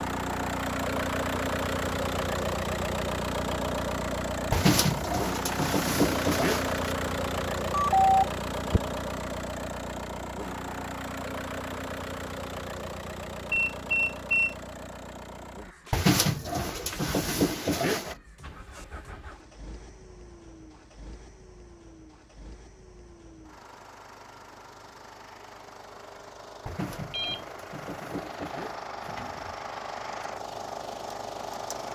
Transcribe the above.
(no speech)